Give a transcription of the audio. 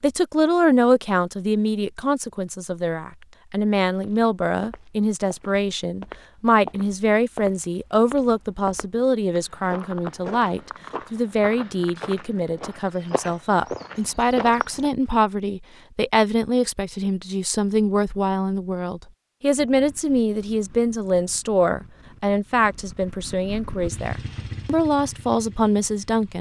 They took little or no account of the immediate consequences of their act, and a man like Milburgh, in his desperation, might, in his very frenzy, overlook the possibility of his crime coming to light through the very deed he had committed to cover himself up. In spite of accident and poverty, they evidently expected him to do something worthwhile in the world. He has admitted to me that he has been to Lynn's store, and in fact has been pursuing inquiries there. Amber Lost falls upon Mrs. Duncan.